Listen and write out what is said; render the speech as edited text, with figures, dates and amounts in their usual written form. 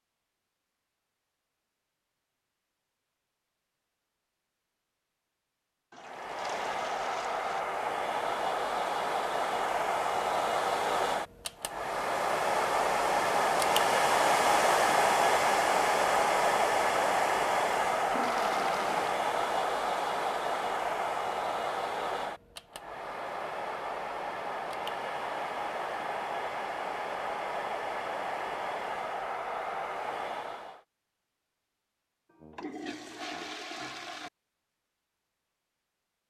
(no speech)